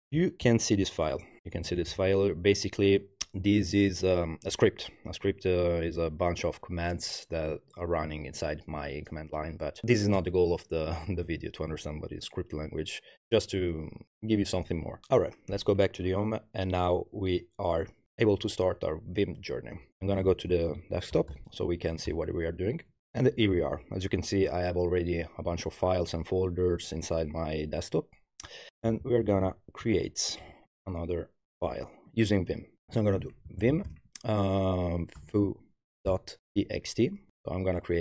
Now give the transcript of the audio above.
You can see this file. You can see this file. Basically, this is a script. A script is a bunch of commands that are running inside my command line, but this is not the goal of the video, to understand what is script language, just to give you something more. All right, let's go back to the home, and now we are able to start our Vim journey. I'm gonna go to the desktop so we can see what we are doing. And here we are. As you can see, I have already a bunch of files and folders inside my desktop, and we're gonna create another file using Vim. So I'm gonna do vim foo.txt. So I'm gonna create